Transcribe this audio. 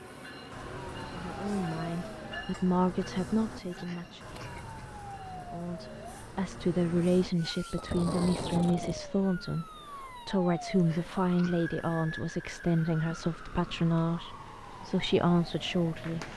Your own mind and Margaret have not taken much aunt as to the relationship between the Mr. and Mrs. Thornton, towards whom the fine lady aunt was extending her soft patronage, so she answered shortly.